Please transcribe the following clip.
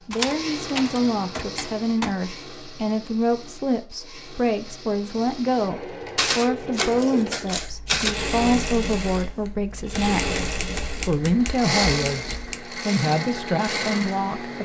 There he swims aloft 'twixt heaven and earth, and if the rope slips, breaks, or is let go, or if the bowline slips, he falls overboard or breaks his neck. For ringtail halyards, when had the strap unblock, the